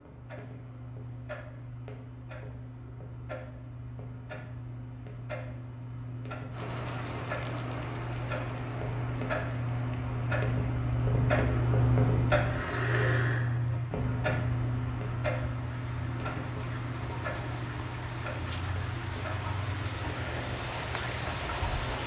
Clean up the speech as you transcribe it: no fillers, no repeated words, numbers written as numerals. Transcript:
(no speech)